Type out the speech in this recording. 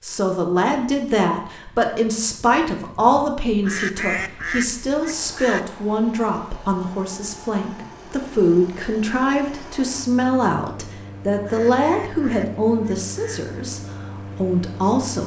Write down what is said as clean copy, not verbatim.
So the lad did that, but in spite of all the pains he took, he still spilt one drop on the horse's flank. The food contrived to smell out that the lad who had owned the scissors owned also